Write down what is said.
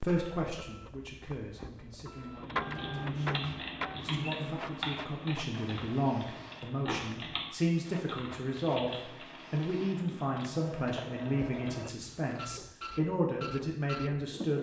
First question which occurs in considering our interpretation is to what faculty of cognition do they belong? Emotion seems difficult to resolve, and we even find some pleasure in leaving it in suspense in order that it may be understood